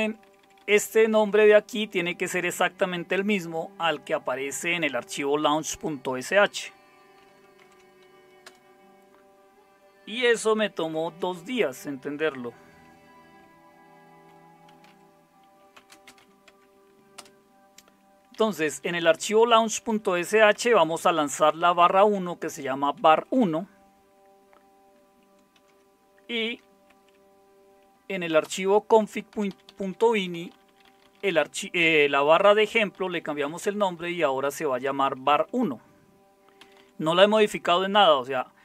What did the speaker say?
este nombre de aquí tiene que ser exactamente el mismo al que aparece en el archivo launch.sh. Y eso me tomó 2 días entenderlo. Entonces, en el archivo launch.sh vamos a lanzar la /1 que se llama var1. Y en el archivo config.ini, la barra de ejemplo le cambiamos el nombre y ahora se va a llamar var1. No la he modificado en nada, o sea,